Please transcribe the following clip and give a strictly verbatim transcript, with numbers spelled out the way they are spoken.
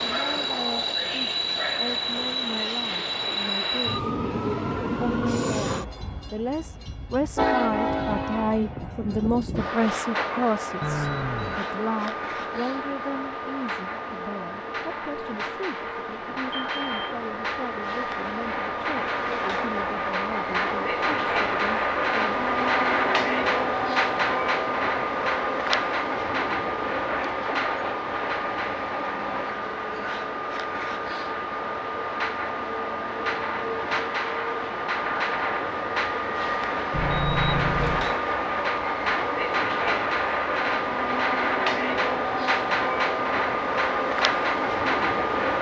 My dog is at my, my lap, my pillow, on my bed. The less respite had I from the most oppressive crosses, but love rendered them easy to bear. That question is so difficult because sometimes I have struggled with the mental check until I get my head into headspace again.